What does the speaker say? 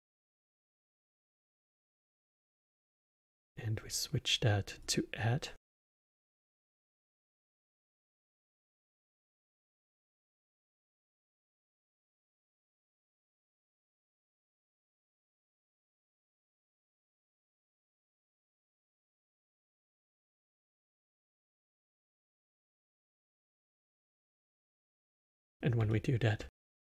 And we switch that to add. And when we do that,